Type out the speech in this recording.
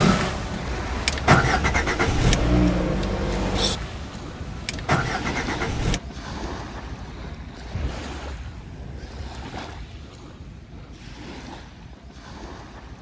(no speech)